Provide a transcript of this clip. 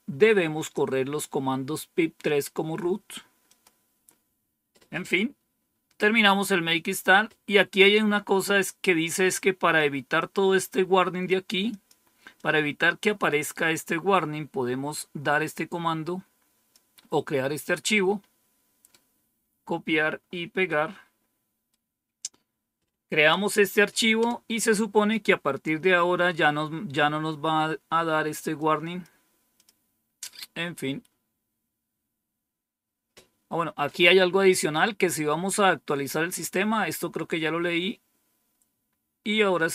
debemos correr los comandos pip3 como root. En fin, terminamos el make install y aquí hay una cosa que dice es que para evitar todo este warning de aquí, para evitar que aparezca este warning, podemos dar este comando o crear este archivo, copiar y pegar. Creamos este archivo y se supone que a partir de ahora ya no nos va a dar este warning. En fin. Bueno, aquí hay algo adicional que si vamos a actualizar el sistema, esto creo que ya lo leí. Y ahora